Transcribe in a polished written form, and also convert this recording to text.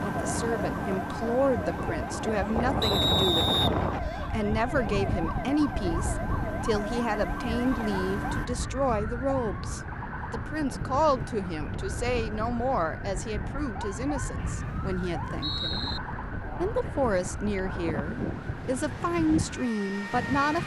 But the servant implored the prince to have nothing to do with him, and never gave him any peace till he had obtained leave to destroy the robes. The prince called to him to say no more, as he had proved his innocence when he had thanked him. In the forest near here is a fine stream, but not a